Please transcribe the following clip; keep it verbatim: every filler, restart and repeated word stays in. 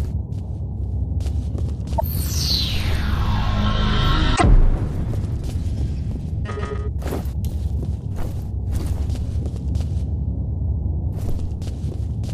(no speech)